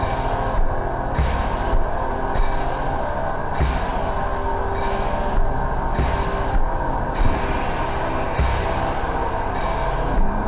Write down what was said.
(no speech)